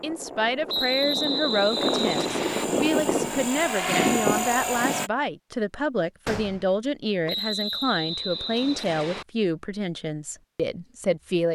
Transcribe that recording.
In spite of prayers and heroic attempts, Felix could never get beyond that last bite. To the public, for the indulgent ear, it has inclined to a plain tale with few pretensions, said Felix.